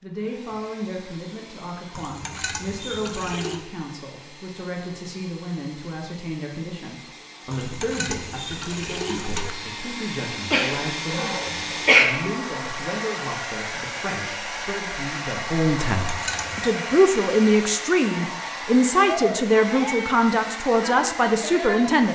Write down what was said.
The day following their commitment to Occoquan, Mr. O'Brien's counsel was directed to see the women to ascertain their condition. On the third day after critical people, the two projections arrived from and moved on to render hostile to the French spread through the whole town. Brutal in the extreme, incited to their brutal conduct towards us by the superintendent.